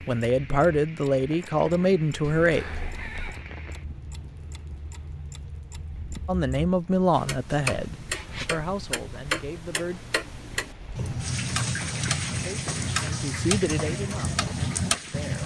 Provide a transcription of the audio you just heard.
When they had parted, the lady called a maiden to her aid, on the name of Milon at the head of her household, and gave the bird to see that it ate him up.